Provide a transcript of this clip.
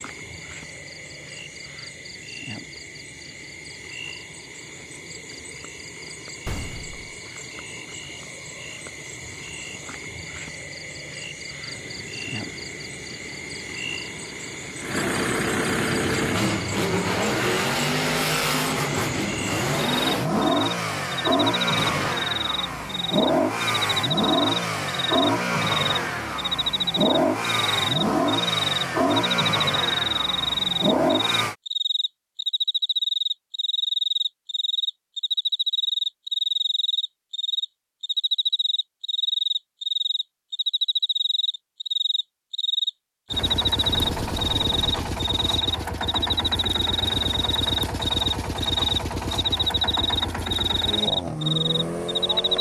(no speech)